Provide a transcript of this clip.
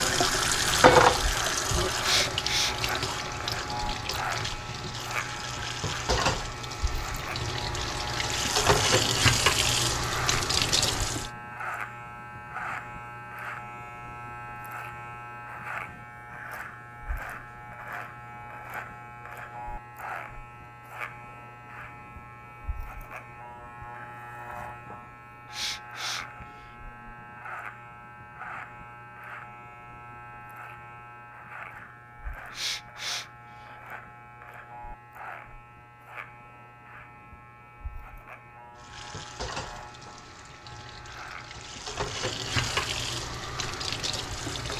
(no speech)